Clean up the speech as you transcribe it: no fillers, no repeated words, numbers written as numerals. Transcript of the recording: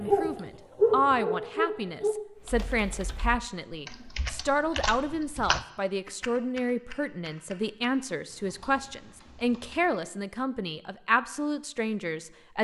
improvement. I want happiness, said Francis passionately, startled out of himself by the extraordinary pertinence of the answers to his questions, and careless in the company of absolute strangers